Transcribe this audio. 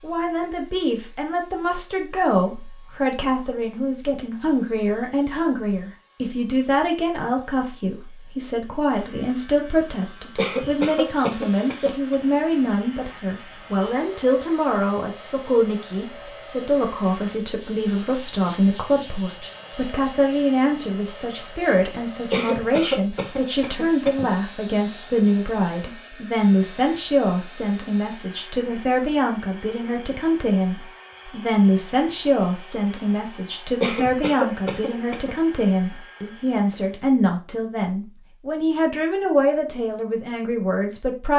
"Why then the beef, and let the mustard go," cried Catherine, who was getting hungrier and hungrier. "If you do that again, I'll cuff you," he said quietly, and still protested, with many compliments, that he would marry none but her. "Well then, till tomorrow at Sokolniki," said Dólokhov as he took leave of Rostov in the club porch. But Catherine answered with such spirit and such moderation that she turned the laugh against the new bride. Then Lucentio sent a message to the fair Bianca bidding her to come to him. He answered, and not till then. When he had driven away the tailor with angry words, but